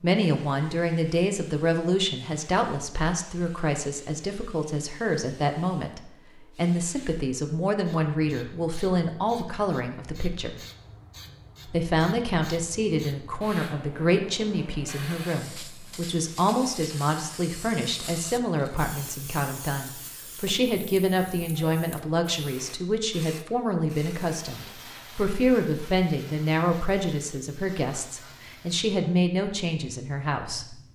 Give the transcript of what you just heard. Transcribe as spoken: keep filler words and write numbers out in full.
Many a one during the days of the Revolution has doubtless passed through a crisis as difficult as hers at that moment, and the sympathies of more than one reader will fill in all the coloring of the picture. They found the Countess seated in a corner of the great chimney-piece in her room, which was almost as modestly furnished as similar apartments in Carentan, for she had given up the enjoyment of luxuries to which she had formerly been accustomed, for fear of offending the narrow prejudices of her guests, and she had made no changes in her house.